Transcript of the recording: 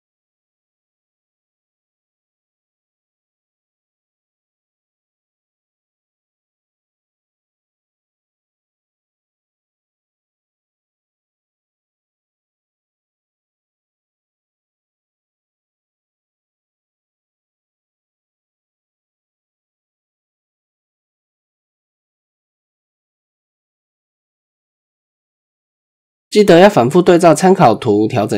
记得要反复对照参考图调整